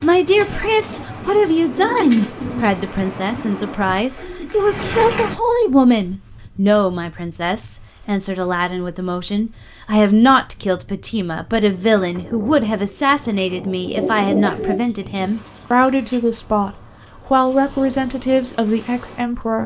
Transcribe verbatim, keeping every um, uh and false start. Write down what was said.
My dear prince, what have you done? cried the princess in surprise. You have killed the holy woman. No, my princess, answered Aladdin with emotion. I have not killed Fatima, but a villain who would have assassinated me if I had not prevented him. Crowded to the spot, while representatives of the ex-emperor